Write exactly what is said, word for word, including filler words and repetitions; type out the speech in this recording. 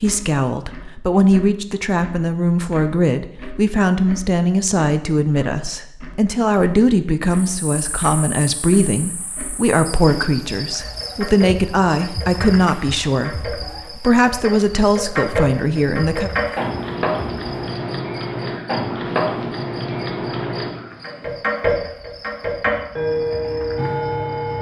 He scowled, but when he reached the trap in the room floor grid, we found him standing aside to admit us. Until our duty becomes to us common as breathing, we are poor creatures. With the naked eye, I could not be sure. Perhaps there was a telescope finder here in the cup.